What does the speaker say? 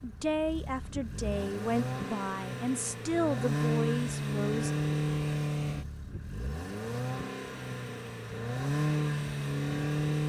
Day after day went by, and still the boys rose.